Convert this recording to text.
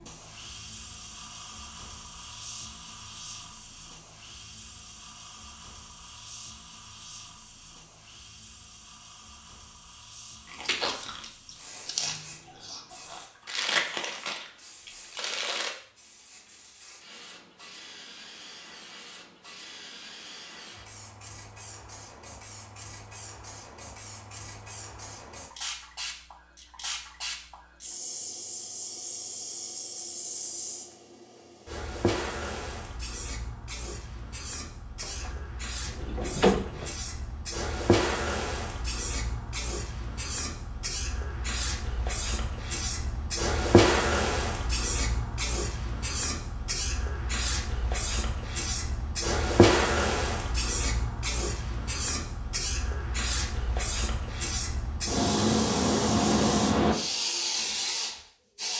(no speech)